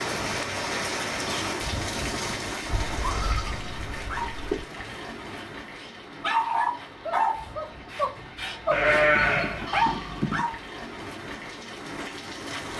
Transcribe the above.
(no speech)